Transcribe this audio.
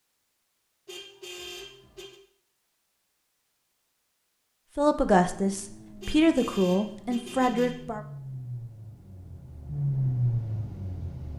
Philip Augustus, Peter the Cruel, and Frederick